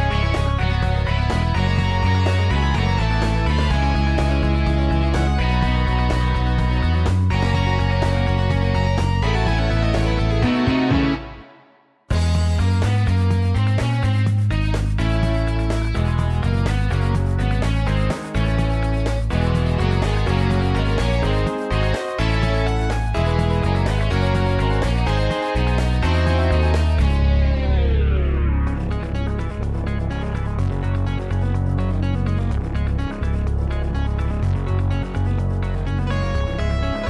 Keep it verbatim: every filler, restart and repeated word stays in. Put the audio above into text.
(no speech)